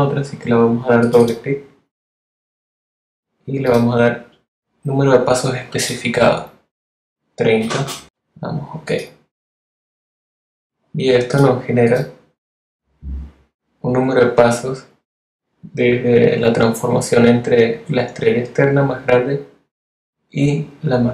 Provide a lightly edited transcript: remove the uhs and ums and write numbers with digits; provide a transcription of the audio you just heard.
Otra, así que le vamos a dar doble clic y le vamos a dar número de pasos especificado, 30. Vamos, ok. Y esto nos genera un número de pasos desde la transformación entre la estrella externa más grande y la más